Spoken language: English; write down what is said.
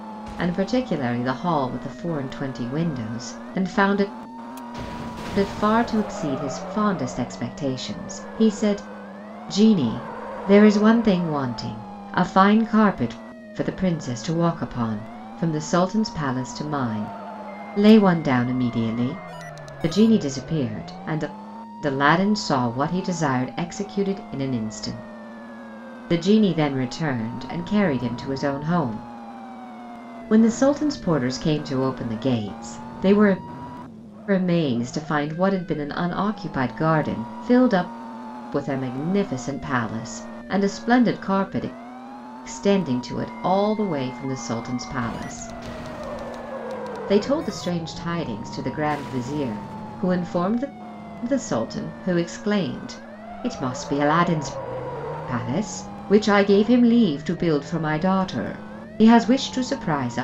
and particularly the hall with the 24 windows, and found it far to exceed his fondest expectations. He said, "Jeannie, there is one thing wanting, a fine carpet for the princess to walk upon, from the Sultan's palace to mine. Lay one down immediately." The genie disappeared, and Aladdin saw what he desired executed in an instant. The genie then returned and carried him to his own home. When the Sultan's porters came to open the gates, they were amazed to find what had been an unoccupied garden filled up with a magnificent palace, and a splendid carpet extending to it all the way from the Sultan's palace. They told the strange tidings to the Grand Vizier, who informed the Sultan, who exclaimed, "It must be Aladdin's palace, which I gave him leave to build for my daughter. He has wished to surprise